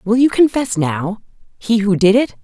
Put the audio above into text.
Will you confess now? He who did it?